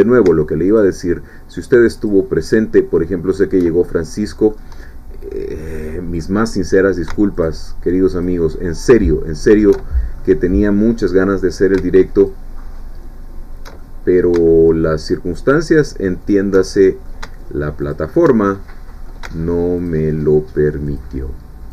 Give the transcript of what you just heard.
De nuevo, lo que le iba a decir, si usted estuvo presente, por ejemplo, sé que llegó Francisco, mis más sinceras disculpas, queridos amigos, en serio que tenía muchas ganas de hacer el directo, pero las circunstancias, entiéndase, la plataforma no me lo permitió.